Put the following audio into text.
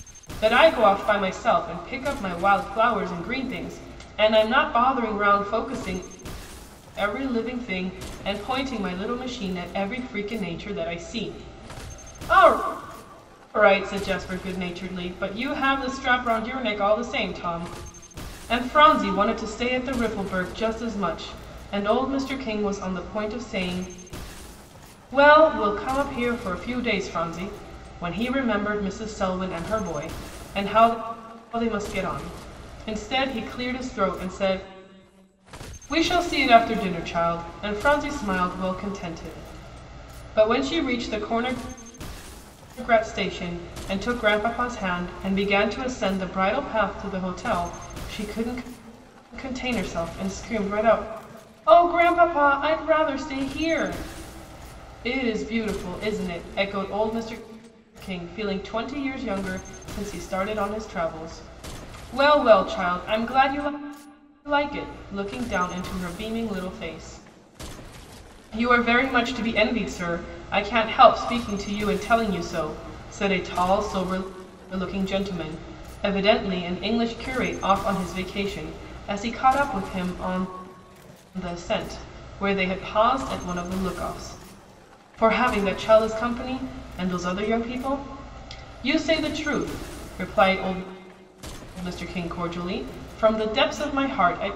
But I go off by myself and pick up my wild flowers and green things, and I'm not bothering around focusing every living thing and pointing my little machine at every freak in nature that I see. All right, said Jesper good-naturedly, but you have the strap around your neck all the same, Tom. And Phronsie wanted to stay at the Riffelberg just as much, and old Mr. King was on the point of saying, well, we'll come up here for a few days, Phronsie, when he remembered Mrs. Selwyn and her boy, and how they must get on. Instead, he cleared his throat and said, we shall see it after dinner, child, and Phronsie smiled well contented. But when she reached the corner Grat station and took Grandpapa's hand and began to ascend the bridle path to the hotel, she couldn't contain herself and screamed right out, oh, Grandpapa, I'd rather stay here. It is beautiful, isn't it? Echoed old Mr. King, feeling 20 years younger since he started on his travels. Well, well, child, I'm glad you like it, looking down into her beaming little face. You are very much to be envied, sir. I can't help speaking to you and telling you so, said a tall, sober-looking gentleman, evidently an English curate off on his vacation, as he caught up with him on the ascent, where they had paused at one of the look-offs. For having that child as company, and those other young people? You say the truth, replied old Mr. King cordially. From the depths of my heart, I